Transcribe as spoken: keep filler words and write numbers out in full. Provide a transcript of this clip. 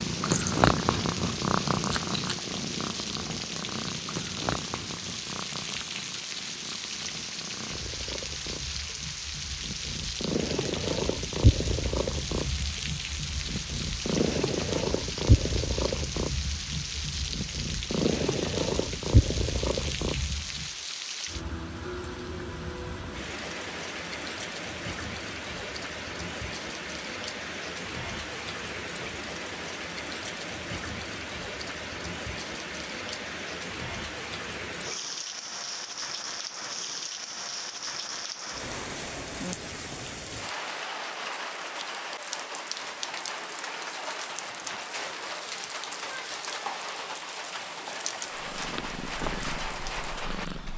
(no speech)